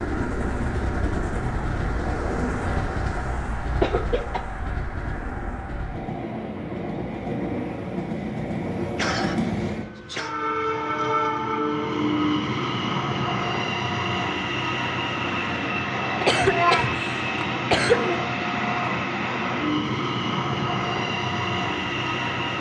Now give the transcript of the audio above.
(no speech)